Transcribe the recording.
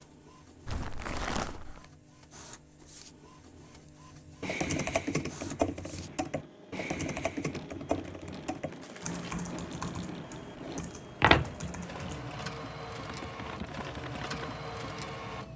(no speech)